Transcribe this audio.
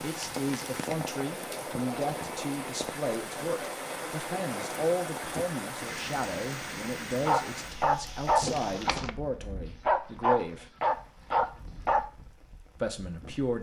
This is effrontery from death to display its work. Defends all the coldness of shadow when it does its task outside its laboratory, the grave. Specimen of pure